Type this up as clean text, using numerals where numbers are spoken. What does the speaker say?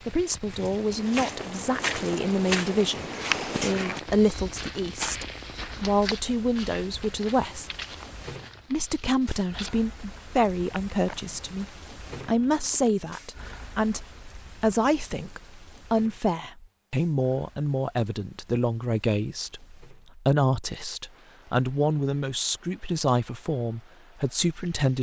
The principal door was not exactly in the main division, being a little to the east, while the two windows were to the west. Mr. Camperdown has been very uncourteous to me. I must say that, and, as I think, unfair. Became more and more evident the longer I gazed. An artist, and one with a most scrupulous eye for form, had superintended